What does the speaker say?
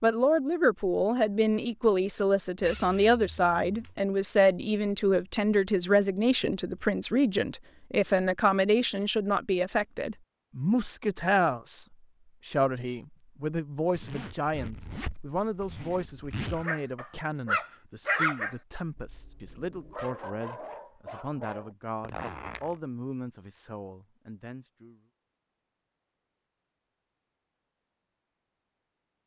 But Lord Liverpool had been equally solicitous on the other side, and was said even to have tendered his resignation to the Prince Regent, if an accommodation should not be effected. "Musketeers!" shouted he, with the voice of a giant, with one of those voices which is all made of a cannon, the sea, the tempest. His little court read, as upon that of a god, all the movements of his soul, and thence drew